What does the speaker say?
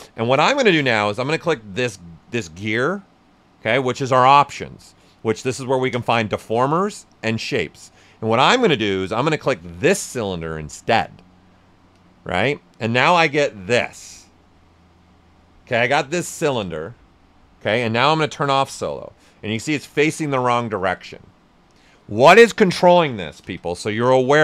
And what I'm going to do now is I'm going to click this gear, okay, which is our options, which this is where we can find deformers and shapes. And what I'm going to do is I'm going to click this cylinder instead, right? And now I get this. Okay, I got this cylinder, okay, and now I'm going to turn off solo. And you can see it's facing the wrong direction. What is controlling this, people? So you're aware.